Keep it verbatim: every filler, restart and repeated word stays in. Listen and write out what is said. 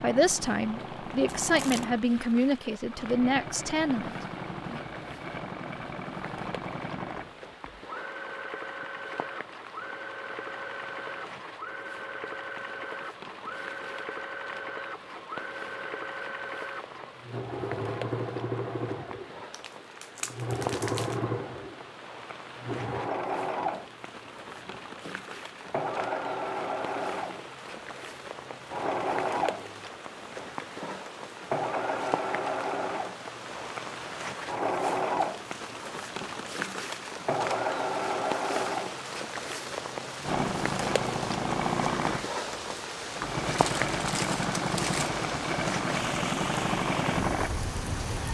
By this time, the excitement had been communicated to the next tenant.